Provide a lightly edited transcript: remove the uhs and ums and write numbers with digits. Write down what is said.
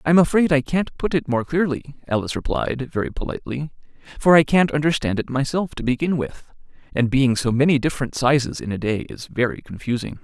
"I'm afraid I can't put it more clearly," Alice replied, very politely, "for I can't understand it myself to begin with, and being so many different sizes in a day is very confusing."